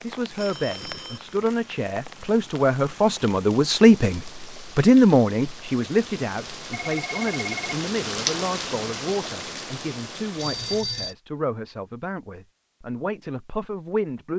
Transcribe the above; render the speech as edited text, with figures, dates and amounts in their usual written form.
This was her bed, and stood on a chair close to where her foster mother was sleeping. But in the morning she was lifted out and placed on a leaf in the middle of a large bowl of water, and given 2 white horsehairs to row herself about with, and wait till a puff of wind blew